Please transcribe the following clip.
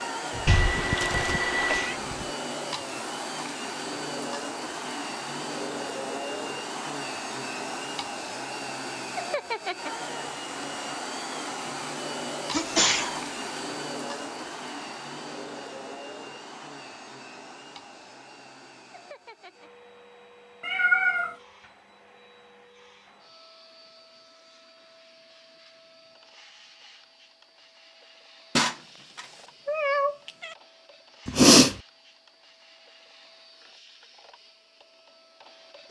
(no speech)